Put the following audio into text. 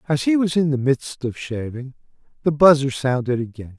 As he was in the midst of shaving, the buzzer sounded again.